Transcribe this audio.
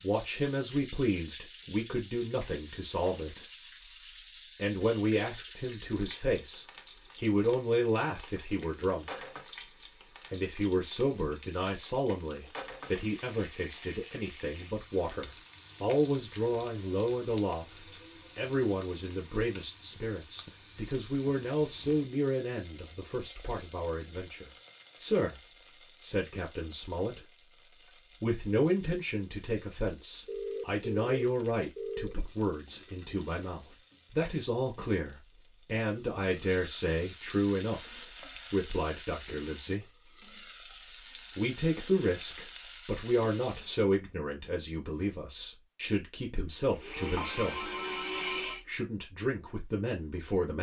Watch him as we pleased, we could do nothing to solve it. And when we asked him to his face, he would only laugh if he were drunk, and if he were sober deny solemnly that he ever tasted anything but water. All was drawing low and aloft. Everyone was in the bravest spirits, because we were now so near an end of the first part of our adventure. "Sir," said Captain Smollett, "with no intention to take offense, I deny your right to put words into my mouth." "That is all clear, and, I dare say, true enough," replied Dr. Livesey. "We take the risk, but we are not so ignorant as you believe us. Should keep himself to himself. Shouldn't drink with the men before the